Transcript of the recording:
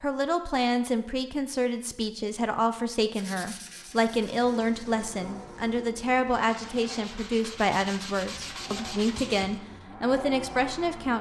Her little plans and preconcerted speeches had all forsaken her, like an ill-learned lesson, under the terrible agitation produced by Adam's words. Winked again, and with an expression of countenance